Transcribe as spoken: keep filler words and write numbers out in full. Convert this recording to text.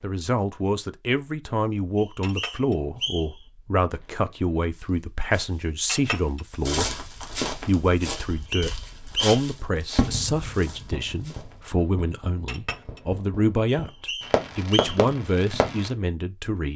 The result was that every time you walked on the floor, or rather cut your way through the passengers seated on the floor, you waded through dirt. On the press, a suffrage edition, for women only, of the Rubaiyat, in which one verse is amended to read,